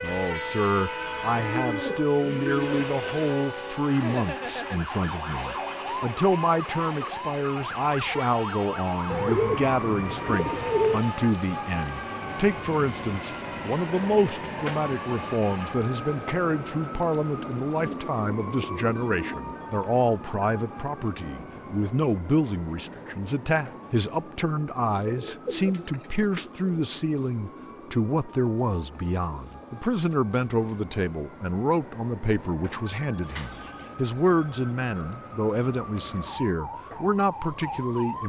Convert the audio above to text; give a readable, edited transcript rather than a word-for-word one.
Oh, sir, I have still nearly the whole 3 months in front of me. Until my term expires, I shall go on with gathering strength unto the end. Take, for instance, one of the most dramatic reforms that has been carried through Parliament in the lifetime of this generation. They're all private property, with no building restrictions attached. His upturned eyes seemed to pierce through the ceiling to what there was beyond. The prisoner bent over the table and wrote on the paper which was handed him. His words and manner, though evidently sincere, were not particularly